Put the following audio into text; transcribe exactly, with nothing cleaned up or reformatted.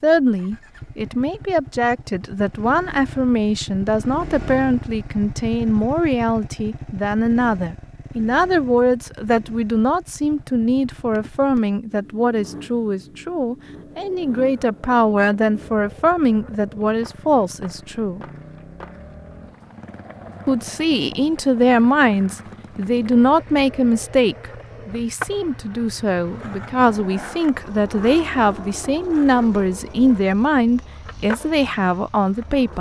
Thirdly, it may be objected that one affirmation does not apparently contain more reality than another. In other words, that we do not seem to need for affirming that what is true is true any greater power than for affirming that what is false is true. Could see into their minds, they do not make a mistake. They seem to do so because we think that they have the same numbers in their mind as they have on the paper.